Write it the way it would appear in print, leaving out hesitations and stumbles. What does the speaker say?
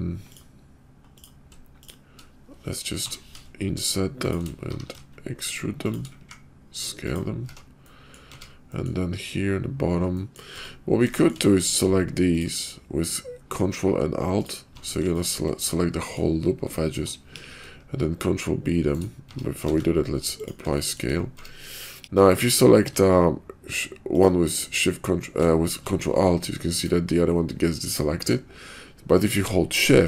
let's just insert them and extrude them, scale them. And then here in the bottom, what we could do is select these with Control and Alt. So you're gonna select the whole loop of edges, and then Control B them. Before we do that, let's apply scale. Now, if you select one with Control Alt, you can see that the other one gets deselected. But if you hold Shift,